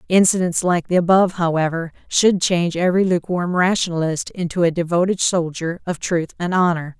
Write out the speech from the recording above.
Incidents like the above, however, should change every lukewarm rationalist into a devoted soldier of truth and honor.